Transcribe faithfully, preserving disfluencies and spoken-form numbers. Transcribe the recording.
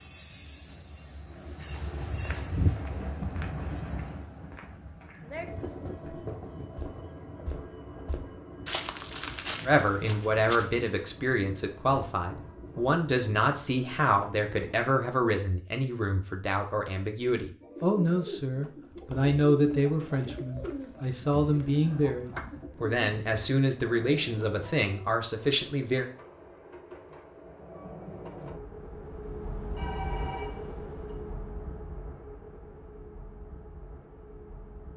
However, in whatever bit of experience it qualified, one does not see how there could ever have arisen any room for doubt or ambiguity. Oh no, sir, but I know that they were Frenchmen. I saw them being buried. For then, as soon as the relations of a thing are sufficiently varied,